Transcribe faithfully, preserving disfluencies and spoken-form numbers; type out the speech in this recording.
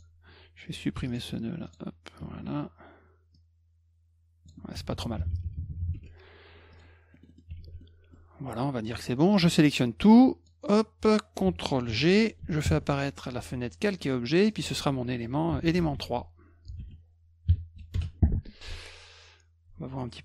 Je vais supprimer ce nœud là, hop, voilà. Ouais, c'est pas trop mal. Voilà, on va dire que c'est bon. Je sélectionne tout. Hop, contrôle G. Je fais apparaître la fenêtre calque et objet. Et puis ce sera mon élément, élément trois. On va voir un petit peu.